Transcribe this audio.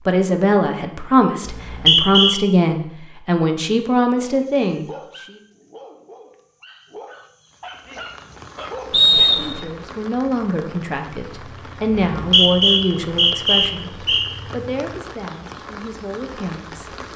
But Isabella had promised and promised again, and when she promised a thing, features were no longer contracted, and now wore their usual expression. But there was that in his whole appearance